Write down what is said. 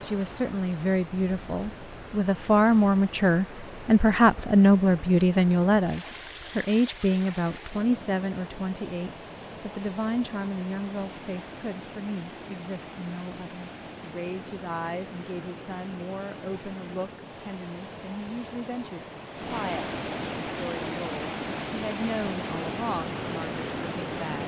She was certainly very beautiful, with a far more mature and perhaps a nobler beauty than Yoletta's, her age being about 27 or 28, but the divine charm in the young girl's face could, for me, exist in no other. He raised his eyes and gave his son more open a look of tenderness than he usually ventured. Quiet, the story told. He had known all along Margaret was his bad.